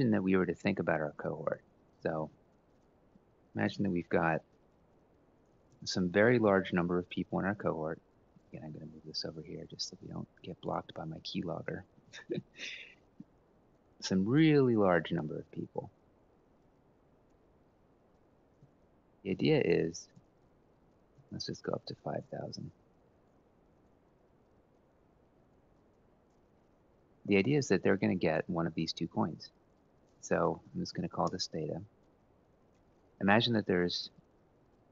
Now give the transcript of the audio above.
that we were to think about our cohort. So imagine that we've got some very large number of people in our cohort. Again, I'm going to move this over here just so we don't get blocked by my keylogger. Some really large number of people. The idea is, let's just go up to 5,000. The idea is that they're going to get one of these 2 coins. So I'm just going to call this theta. Imagine that there's